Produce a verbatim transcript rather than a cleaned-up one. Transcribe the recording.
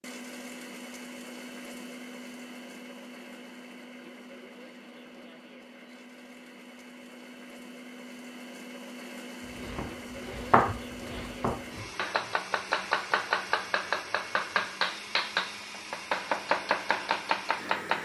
(no speech)